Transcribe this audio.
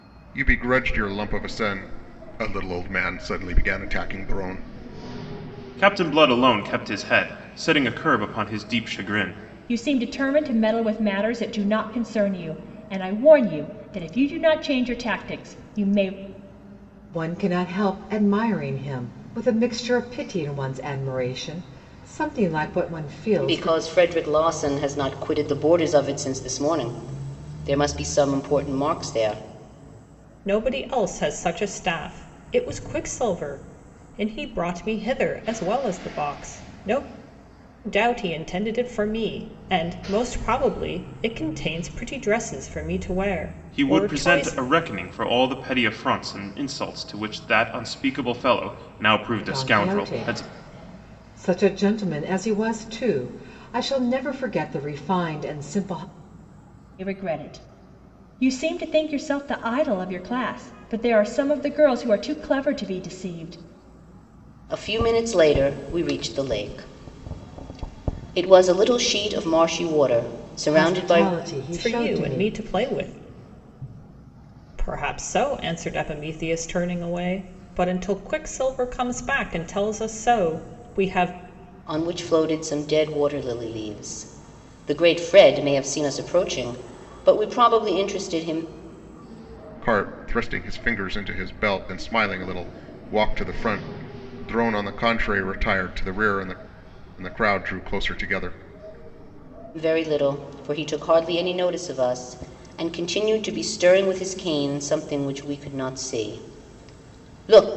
"You begrudged your lump of a son," a little old man suddenly began attacking Bron. Captain Blood alone kept his head, setting a curb upon his deep chagrin. "You seem determined to meddle with matters that do not concern you, and I warn you that if you do not change your tactics, you may..." One cannot help admiring him, with a mixture of pity in one's admiration, something like what one feels... Because Frederick Lawson has not quitted the borders of it since this morning. There must be some important marks there. Nobody else has such a staff. It was Quicksilver, and he brought me hither as well as the box. No doubt he intended it for me, and most probably it contains pretty dresses for me to wear. He would present a reckoning for all the petty affronts and insults to which that unspeakable fellow, now proved a scoundrel, had... Such a gentleman as he was, too. I shall never forget the refined and simple... I regret it. You seem to think yourself the idol of your class, but there are some of the girls who are too clever to be deceived. A few minutes later, we reached the lake. It was a little sheet of marshy water, surrounded by... For you and me to play with. Perhaps so, answered Epimetheus, turning away. But until Quicksilver comes back and tells us so, we have... On which floated some dead water lily leaves. The great Fred may have seen us approaching, but we probably interested him... Carp, thrusting his fingers into his belt and smiling a little, walked to the front. Drone, on the contrary, retired to the rear, and the crowd drew closer together. Very little, for he took hardly any notice of us, and continued to be stirring with his cane something which we could not see. "Look!"